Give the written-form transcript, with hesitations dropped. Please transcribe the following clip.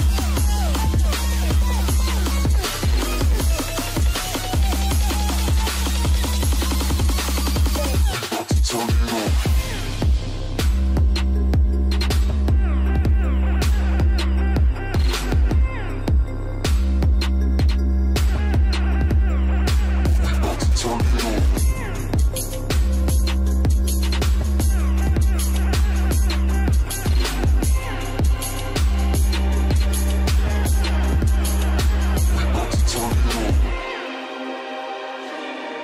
(no speech)